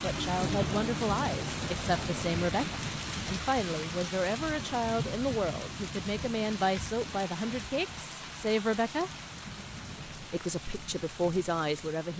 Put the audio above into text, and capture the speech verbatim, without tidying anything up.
What child had wonderful eyes, except the same Rebecca? And finally, was there ever a child in the world who could make a man buy soap by the hundred cakes, save Rebecca? It was a picture before his eyes wherever he